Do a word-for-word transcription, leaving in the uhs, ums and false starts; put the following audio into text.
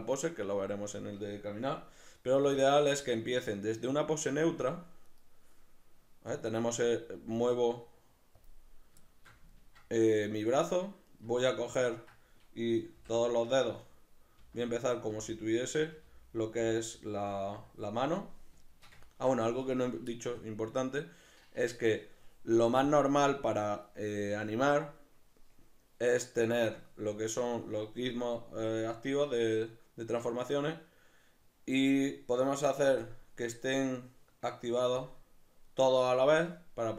pose, que lo veremos en el de caminar, pero lo ideal es que empiecen desde una pose neutra, ¿vale? Tenemos, el, muevo eh, mi brazo, voy a coger y todos los dedos, voy a empezar como si tuviese lo que es la, la mano. Ah, bueno, algo que no he dicho importante es que lo más normal para eh, animar es tener lo que son los ritmos eh, activos de, de transformaciones, y podemos hacer que estén activados todos a la vez para